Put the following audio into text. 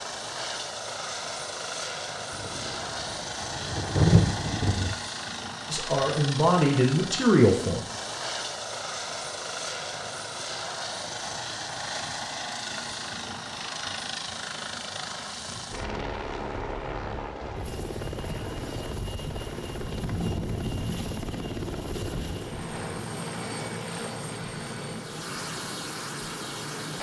Are embodied in material form.